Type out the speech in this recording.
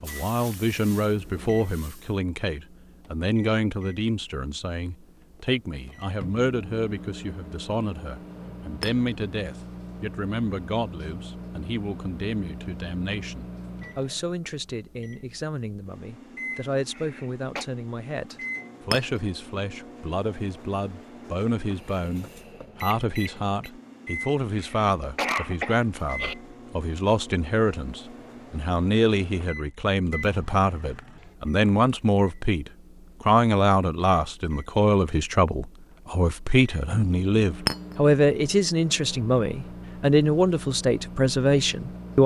A wild vision rose before him of killing Kate, and then going to the Deemster and saying, "Take me, I have murdered her because you have dishonored her. Condemn me to death, yet remember God lives, and he will condemn you to damnation." I was so interested in examining the mummy that I had spoken without turning my head. "Flesh of his flesh, blood of his blood, bone of his bone, heart of his heart." He thought of his father, of his grandfather, of his lost inheritance, and how nearly he had reclaimed the better part of it, and then once more of Pete, crying aloud at last in the coil of his trouble, "Oh, if Pete had only lived!" However, it is an interesting mummy, and in a wonderful state of preservation.